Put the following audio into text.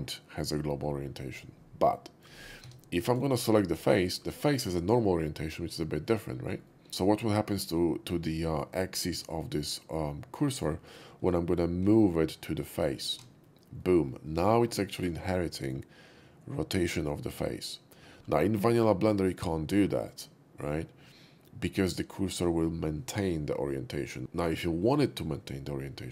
has a global orientation. But if I'm going to select the face has a normal orientation, which is a bit different, right? So what will happen to the axis of this cursor when I'm going to move it to the face? Boom. Now it's actually inheriting rotation of the face. Now in Vanilla Blender you can't do that, right? Because the cursor will maintain the orientation. Now if you want it to maintain the orientation,